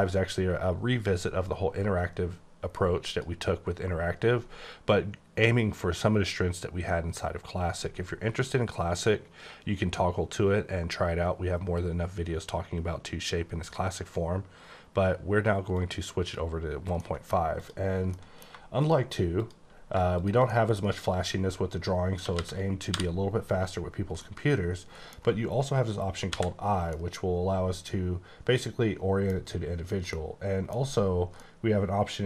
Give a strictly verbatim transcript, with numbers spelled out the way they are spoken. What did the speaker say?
is actually a, a revisit of the whole interactive approach that we took with interactive, but aiming for some of the strengths that we had inside of Classic. If you're interested in Classic, you can toggle to it and try it out. We have more than enough videos talking about two shape in its Classic form, but we're now going to switch it over to one point five. And unlike two, uh, we don't have as much flashiness with the drawing, so it's aimed to be a little bit faster with people's computers, but you also have this option called I, which will allow us to basically orient it to the individual. And also we have an option